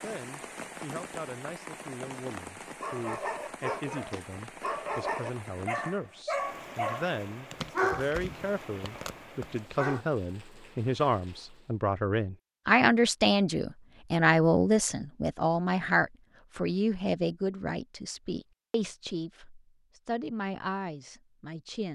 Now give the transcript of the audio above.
Then, he helped out a nice-looking young woman who, Aunt Izzy told them, was Cousin Helen's nurse. And then, very carefully, lifted Cousin Helen in his arms and brought her in. I understand you, and I will listen with all my heart, for you have a good right to speak. Face, Chief. Study my eyes, my chin,